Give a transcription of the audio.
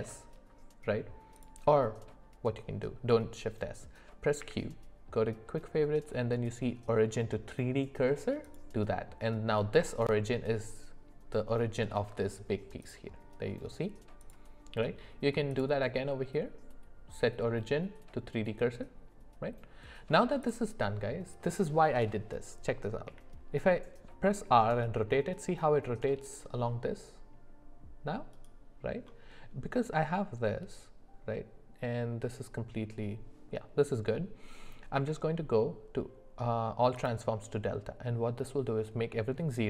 S, right? Or what you can do, don't Shift S, press Q, go to quick favorites, and then you see origin to 3D cursor, do that. And now this origin is the origin of this big piece here. There you go, see, right? You can do that again over here, set origin to 3D cursor, right? Now that this is done, guys, this is why I did this. Check this out. If I press R and rotate it, see how it rotates along this now, right? Because I have this, right? And this is completely, yeah, this is good. I'm just going to go to all transforms to delta, and what this will do is make everything 0